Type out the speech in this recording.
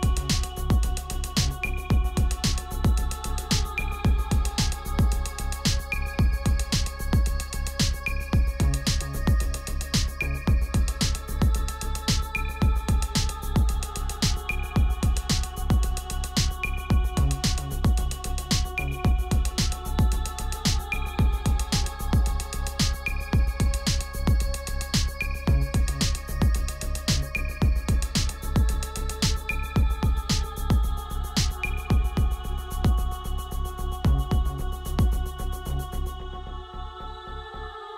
(no speech)